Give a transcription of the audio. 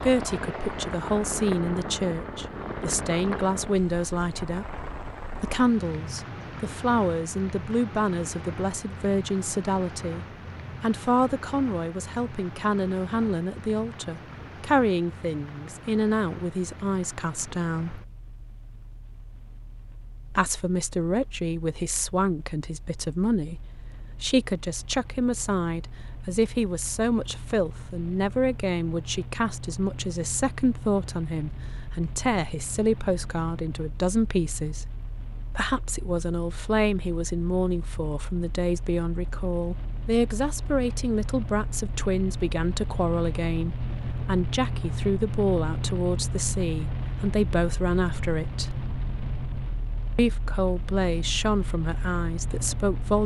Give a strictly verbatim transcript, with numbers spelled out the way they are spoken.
Gertie could picture the whole scene in the church, the stained glass windows lighted up, the candles, the flowers and the blue banners of the Blessed Virgin's sodality, and Father Conroy was helping Canon O'Hanlon at the altar, carrying things in and out with his eyes cast down. As for Mister Reggie with his swank and his bit of money, she could just chuck him aside as if he was so much filth, and never again would she cast as much as a second thought on him and tear his silly postcard into a dozen pieces. Perhaps it was an old flame he was in mourning for from the days beyond recall. The exasperating little brats of twins began to quarrel again, and Jackie threw the ball out towards the sea, and they both ran after it. A brief cold blaze shone from her eyes that spoke volumes.